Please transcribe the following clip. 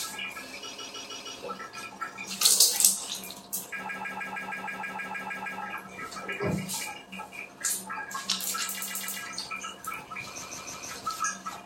(no speech)